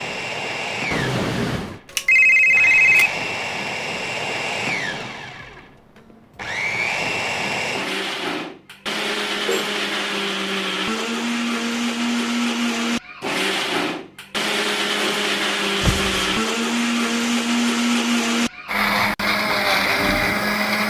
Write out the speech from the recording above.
(no speech)